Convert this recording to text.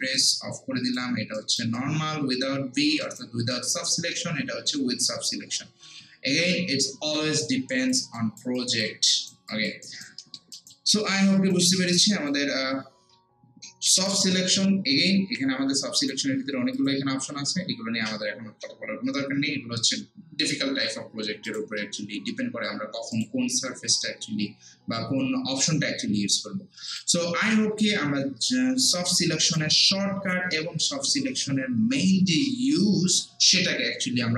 Press of করে দিলাম। এটা হচ্ছে নরমাল উইদাউট বি অর্থাৎ উইদাউট সাব সিলেকশন, এটা হচ্ছে with sub selection. Again, it always depends on project. Okay, so I hope you বুঝতে পেরেছি আমাদের সব সিলেকশন। এগেইন এখানে আমাদের সব সিলেকশনের ভিতরে অনেকগুলো এখানে অপশন আছে, এগুলো নিয়ে আমাদের এখন কথা বলার কোনো দরকার নেই। এগুলো হচ্ছে ডিফিকাল্ট টাইপ অফ প্রজেক্টের উপরে অ্যাকচুয়ালি ডিপেন্ড করে আমরা কখন কোন সারফেসটা অ্যাকচুয়ালি বা কোন অপশনটা অ্যাকচুয়ালি ইউজ করব। সো আই হোপ কি আমরা সফট সিলেকশনের শর্টকাট এবং সফট সিলেকশনের মেইন যে ইউজ সেটাকে অ্যাকচুয়ালি আমরা